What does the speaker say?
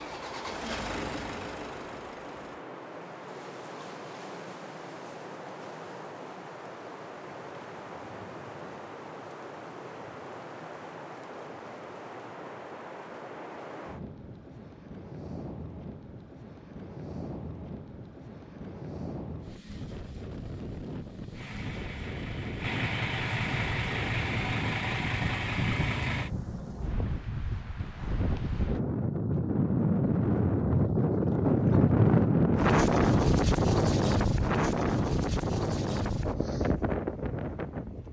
(no speech)